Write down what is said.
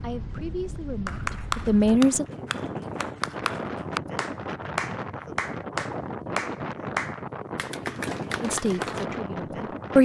I have previously remarked that the manners of the state is attributable